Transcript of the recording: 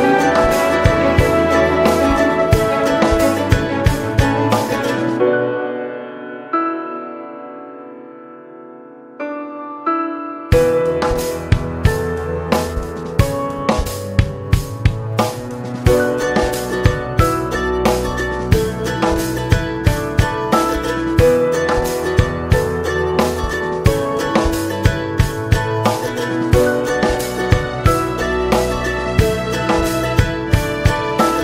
(no speech)